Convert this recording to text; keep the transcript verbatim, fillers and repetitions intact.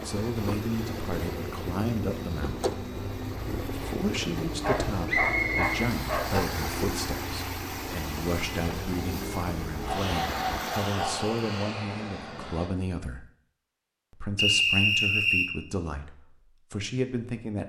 So the maiden departed and climbed up the mountain. Before she reached the top, the giant heard her footsteps, and he rushed out breathing fire and flame, holding a sword in one hand and a club in the other. The princess sprang to her feet with delight, for she had been thinking that